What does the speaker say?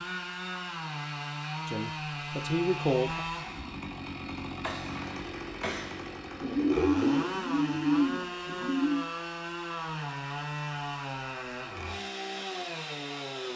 Jim, continue record.